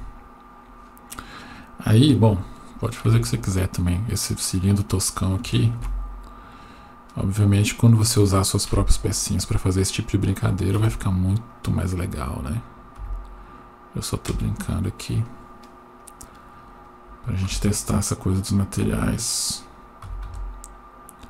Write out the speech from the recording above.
Aí, bom, pode fazer o que você quiser também. Esse cilindro toscão aqui, obviamente, quando você usar suas próprias pecinhas para fazer esse tipo de brincadeira, vai ficar muito mais legal, né? Eu só tô brincando aqui pra gente testar essa coisa dos materiais.